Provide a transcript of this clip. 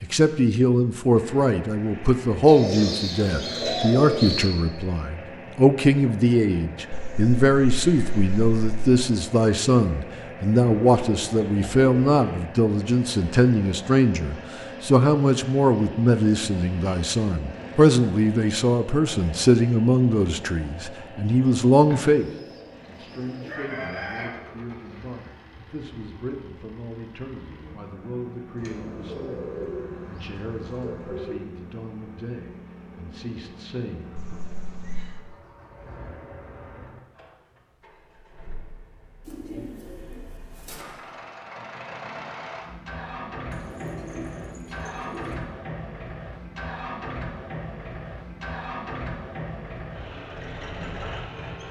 Except ye heal him forthright, I will put the whole of you to death. The Archiater replied, O King of the age, in very sooth we know that this is thy son, and thou wottest that we fail not of diligence in tending a stranger, so how much more with medicining thy son? Presently they saw a person sitting among those trees, and he was long-faced. This was written from all eternity by the will of the Creator of the soul. And Scheherazade perceived the dawn of day, and ceased saying.